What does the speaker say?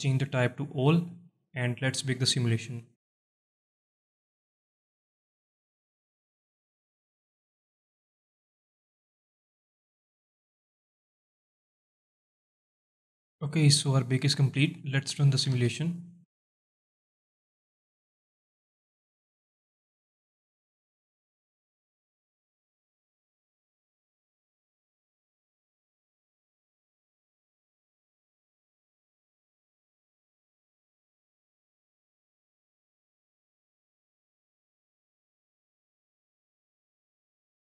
change the type to all, and let's bake the simulation. Okay, so our bake is complete. Let's run the simulation.